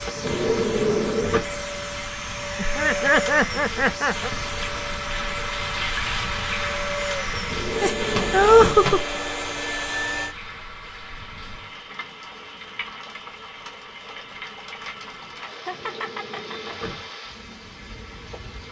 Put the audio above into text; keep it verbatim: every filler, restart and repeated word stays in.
Oh.